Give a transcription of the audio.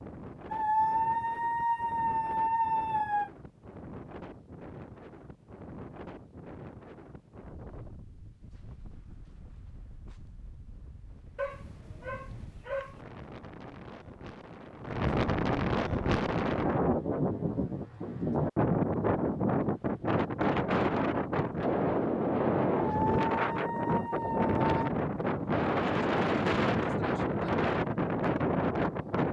(no speech)